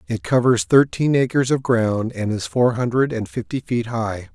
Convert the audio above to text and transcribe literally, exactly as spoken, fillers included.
It covers thirteen acres of ground and is four hundred fifty feet high.